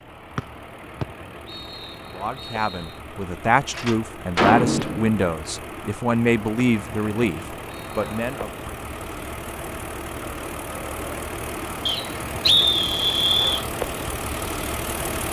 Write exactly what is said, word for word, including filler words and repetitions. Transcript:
Log cabin with a thatched roof and latticed windows, if one may believe the relief, but men of